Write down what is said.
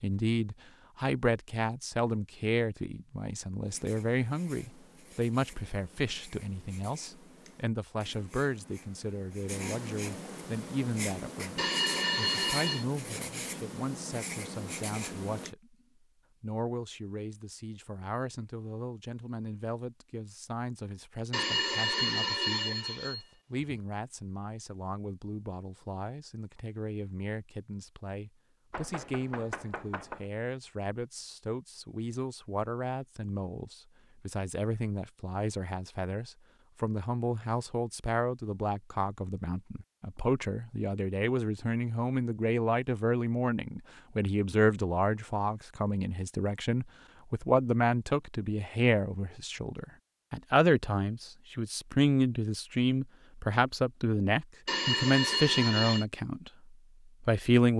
Indeed, high-bred cats seldom care to eat mice unless they are very hungry. They much prefer fish to anything else, and the flesh of birds they consider a greater luxury than even that of rabbits. When she spies an overall, she at once sets herself down to watch it. Nor will she raise the siege for hours until the little gentleman in velvet gives signs of his presence by casting up a few grains of earth. Leaving rats and mice along with blue bottle flies in the category of mere kitten's play, Pussy's game list includes hares, rabbits, stoats, weasels, water rats, and moles, besides everything that flies or has feathers, from the humble household sparrow to the black cock of the mountain. A poacher, the other day, was returning home in the grey light of early morning, when he observed a large fox coming in his direction, with what the man took to be a hare over his shoulder. At other times, she would spring into the stream, perhaps up to the neck, and commence fishing on her own account. By feeling